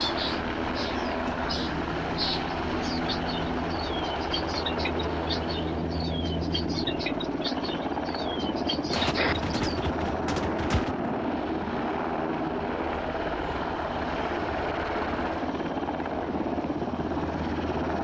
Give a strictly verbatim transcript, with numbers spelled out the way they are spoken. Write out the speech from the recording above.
(no speech)